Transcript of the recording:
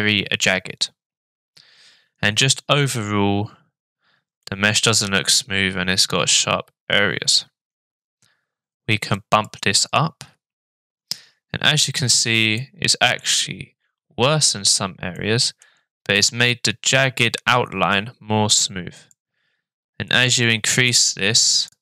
a jagged. And just overall, the mesh doesn't look smooth and it's got sharp areas. We can bump this up. And as you can see, it's actually worse in some areas, but it's made the jagged outline more smooth. And as you increase this,